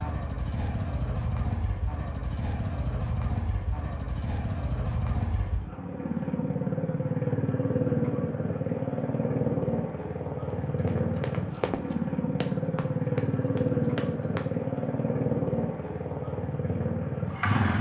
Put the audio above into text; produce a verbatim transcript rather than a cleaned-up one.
(no speech)